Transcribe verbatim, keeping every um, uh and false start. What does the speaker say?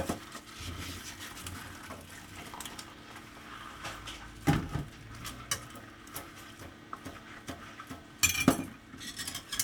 (no speech)